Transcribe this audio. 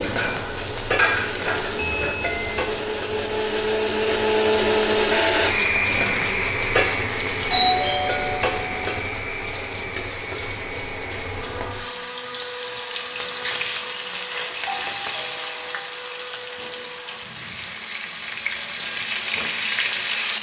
(no speech)